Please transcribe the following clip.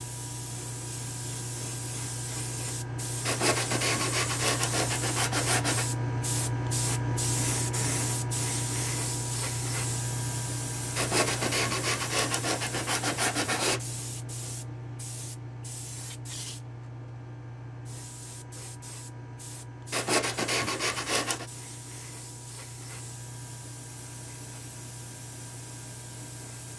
(no speech)